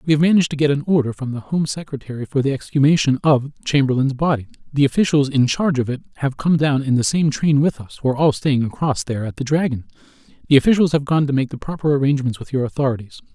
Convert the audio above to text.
We have managed to get an order from the Home Secretary for the exhumation of Chamberlain's body. The officials in charge of it have come down in the same train with us. We're all staying across there at the Dragon. The officials have gone to make the proper arrangements with your authorities.